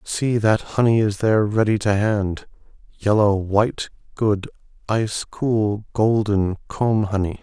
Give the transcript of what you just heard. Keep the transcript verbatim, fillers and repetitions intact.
See, that honey is there ready to hand, yellow, white, good, ice-cool, golden comb honey.